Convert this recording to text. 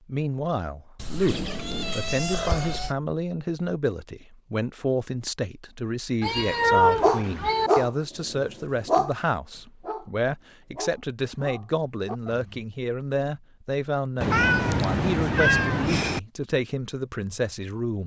Meanwhile, Louis, attended by his family and his nobility, went forth in state to receive the exiled queen, the others to search the rest of the house, where, except a dismayed goblin lurking here and there, they found no one, while he requested Louis to take him to the princess's room.